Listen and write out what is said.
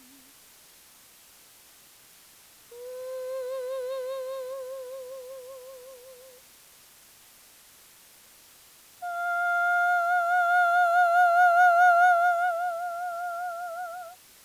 (no speech)